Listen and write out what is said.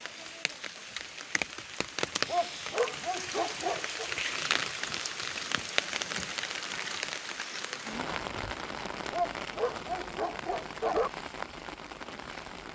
(no speech)